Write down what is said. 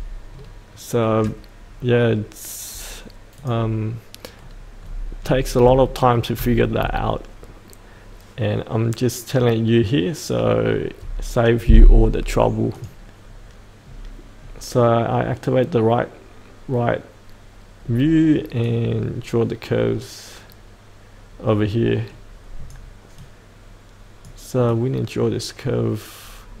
So yeah, it's takes a lot of time to figure that out, and I'm just telling you here so save you all the trouble. So I activate the right view and draw the curves over here. So we need to draw this curve